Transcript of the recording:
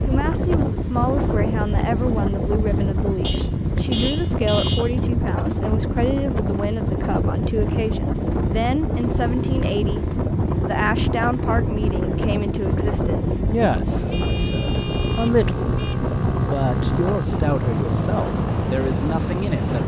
Kumasi was the smallest greyhound that ever won the blue ribbon of the leash. She drew the scale at 42 pounds and was credited with the win of the Cup on 2 occasions. Then, in 1780, the Ashdown Park meeting came into existence. Yes, I said. A little. But you're stouter yourself. There is nothing in it that